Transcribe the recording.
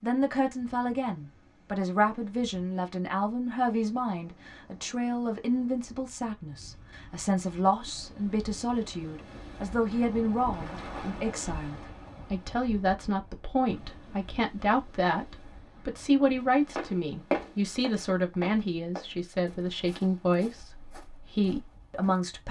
Then the curtain fell again, but his rapid vision left in Alvan Hervey's mind a trail of invincible sadness, a sense of loss and bitter solitude, as though he had been robbed and exiled. I tell you that's not the point. I can't doubt that. But see what he writes to me. You see the sort of man he is, she said with a shaking voice. He, amongst